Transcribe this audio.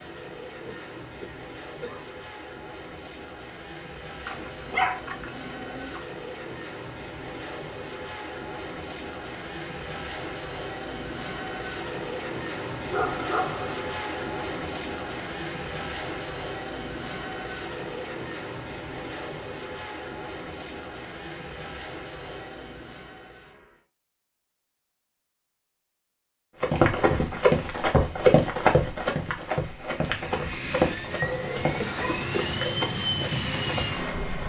(no speech)